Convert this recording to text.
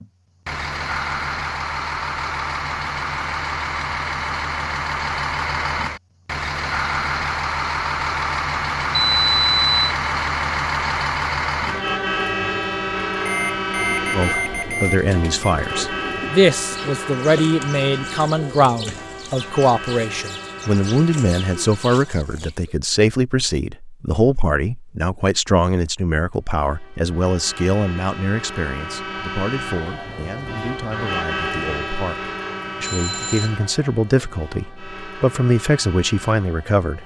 Of their enemies' fires. This was the ready-made common ground of cooperation. When the wounded men had so far recovered that they could safely proceed, the whole party, now quite strong in its numerical power, as well as skill and mountaineer experience, departed forward and in due time arrived at the old park. Actually, gave him considerable difficulty, but from the effects of which he finally recovered.